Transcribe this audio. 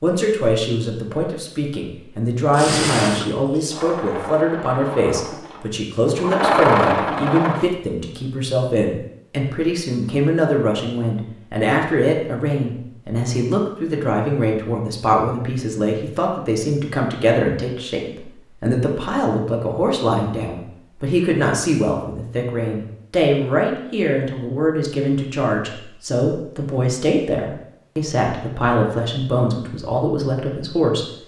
Once or twice she was at the point of speaking, and the dry smile she always spoke with fluttered upon her face, but she closed her lips firmly, even bit them to keep herself in. And pretty soon came another rushing wind, and after it a rain. And as he looked through the driving rain toward the spot where the pieces lay, he thought that they seemed to come together and take shape, and that the pile looked like a horse lying down. But he could not see well through the thick rain. "Stay right here until the word is given to charge." So the boy stayed there. He sat to the pile of flesh and bones which was all that was left of his horse,